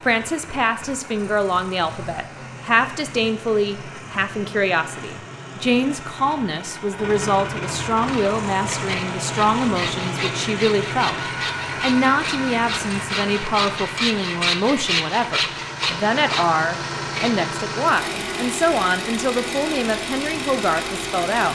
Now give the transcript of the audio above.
Francis passed his finger along the alphabet, half disdainfully, half in curiosity. Jane's calmness was the result of a strong will mastering the strong emotions which she really felt, and not in the absence of any powerful feeling or emotion whatever. Then at R, and next at Y, and so on until the full name of Henry Hogarth was spelled out.